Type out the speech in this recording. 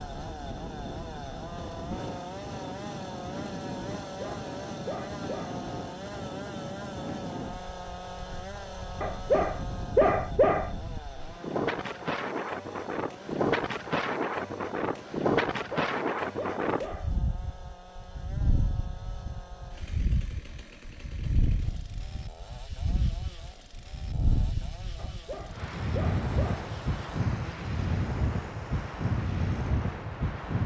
(no speech)